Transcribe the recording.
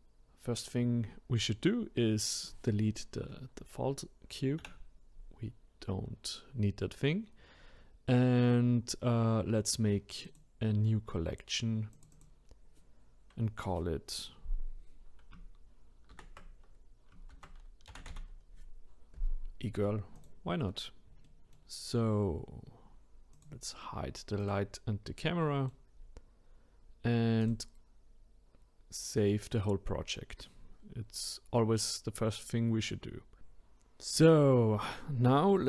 first thing we should do is delete the default cube. We don't need that thing. And let's make a new collection and call it eGirl. Why not? So let's hide the light and the camera and save the whole project. It's always the first thing we should do. So now